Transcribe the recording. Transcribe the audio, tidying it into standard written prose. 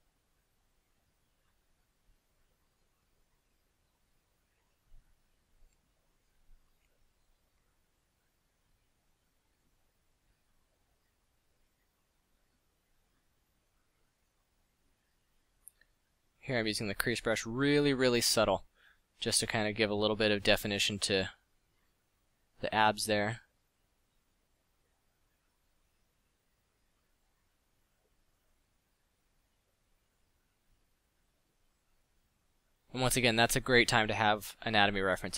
Here I'm using the crease brush really subtle, just to kind of give a little bit of definition to the abs there. And once again, that's a great time to have anatomy reference.